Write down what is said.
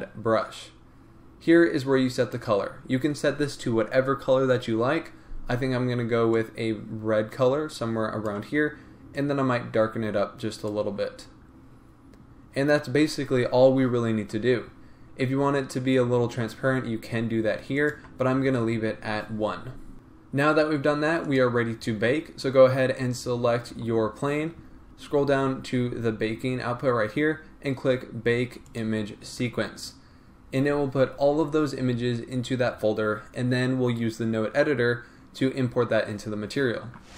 brush. Here is where you set the color. You can set this to whatever color that you like. I think I'm going to go with a red color somewhere around here, and then I might darken it up just a little bit. And that's basically all we really need to do. If you want it to be a little transparent, you can do that here, but I'm going to leave it at 1. Now that we've done that, we are ready to bake. So go ahead and select your plane, scroll down to the baking output right here, and click Bake Image Sequence. And it will put all of those images into that folder, and then we'll use the node editor to import that into the material.